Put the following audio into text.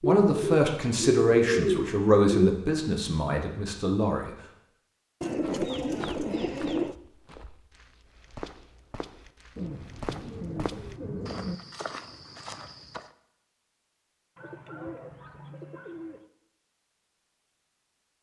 One of the first considerations which arose in the business mind of Mr. Lorry